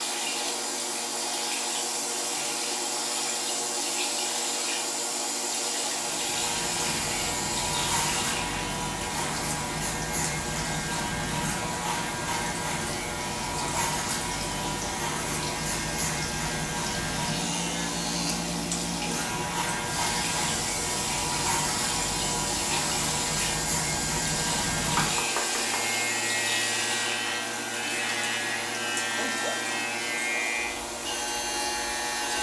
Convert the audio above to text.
(no speech)